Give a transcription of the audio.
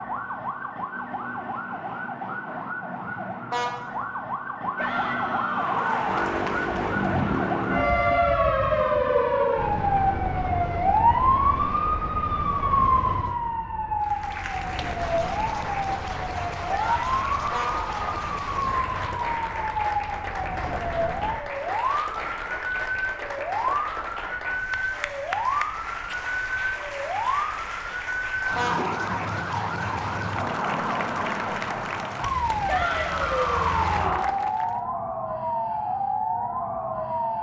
(no speech)